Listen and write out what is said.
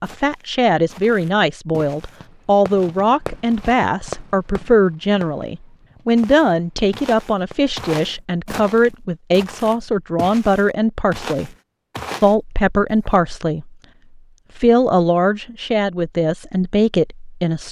A fat shad is very nice boiled, although rock and bass are preferred generally. When done, take it up on a fish dish and cover it with egg sauce or drawn butter and parsley. Salt, pepper, and parsley. Fill a large shad with this and bake it in a